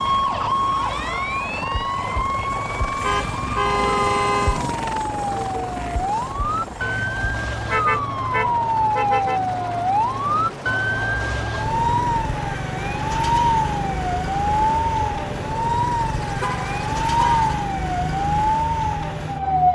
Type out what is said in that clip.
(no speech)